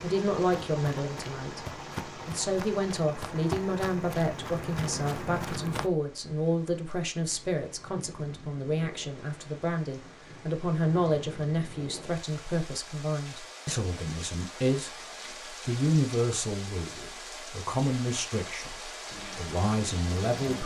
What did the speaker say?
He did not like your meddling tonight. And so he went off, leaving Madame Babette rocking herself backwards and forwards in all the depression of spirits consequent upon the reaction after the brandy, and upon her knowledge of her nephew's threatened purpose combined. This organism is the universal rule, the common restriction, the rise in the level